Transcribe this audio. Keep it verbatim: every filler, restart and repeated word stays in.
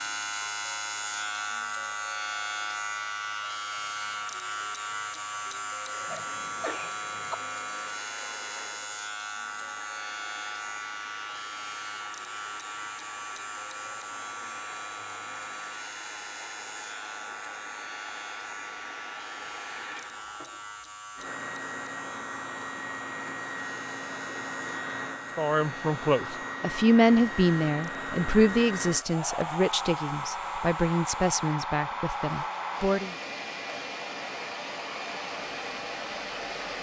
Farm from close. A few men have been there and proved the existence of rich diggings by bringing specimens back with them. Boarding.